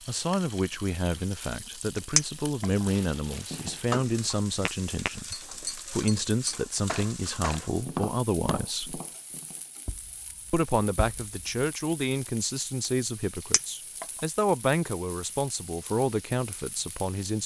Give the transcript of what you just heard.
a sign of which we have in the fact that the principle of memory in animals is found in some such intention, for instance that something is harmful or otherwise. Put upon the back of the church all the inconsistencies of hypocrites, as though a banker were responsible for all the counterfeits upon his